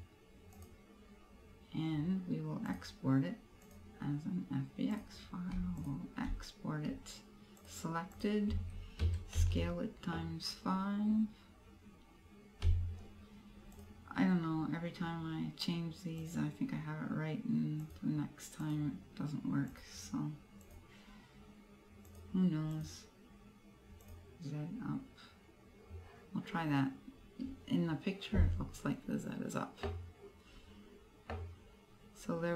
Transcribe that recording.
and we will export it as an FBX file. We'll export it selected, scale it ×5. I don't know, every time I change these I think I have it right and the next time it doesn't work, so who knows. Z up. We'll try that. In the picture it looks like the Z is up. So there